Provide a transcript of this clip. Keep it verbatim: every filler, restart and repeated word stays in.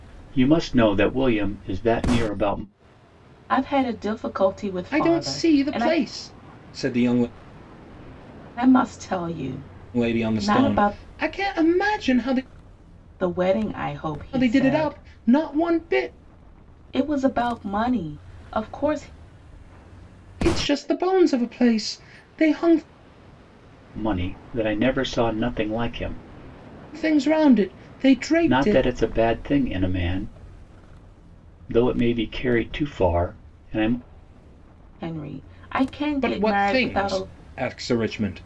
You must know that William is that near about... I've had a difficulty with Father. I don't see the place, I, said the young... I must tell you. Lady on the stone. Not about... I can't imagine how they... The wedding, I hope, he How they did said. it up. Not one bit. It was about money. Of course... It's just the bones of a place. They hung... Money, that I never saw nothing like him. Things round it. They draped Not it. Not that it's a bad thing in a man, though it may be carried too far, and I'm... Henry, I can't but get married things? without a... asks Sir Richmond.